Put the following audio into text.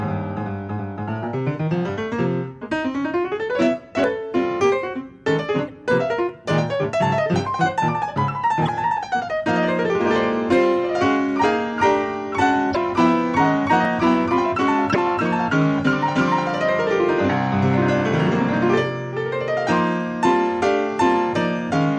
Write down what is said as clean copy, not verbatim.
(no speech)